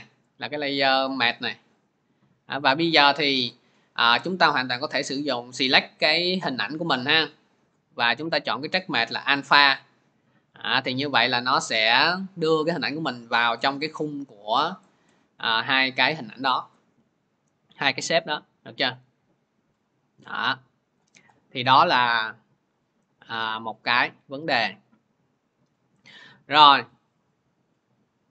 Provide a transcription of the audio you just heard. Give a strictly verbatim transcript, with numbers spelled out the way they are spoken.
là cái layer matte này. À, và bây giờ thì à, chúng ta hoàn toàn có thể sử dụng select cái hình ảnh của mình ha, và chúng ta chọn cái track matte là alpha. À, thì như vậy là nó sẽ đưa cái hình ảnh của mình vào trong cái khung của à, hai cái hình ảnh đó, hai cái shape đó, được chưa? Đó. Thì đó là à, một cái vấn đề. Rồi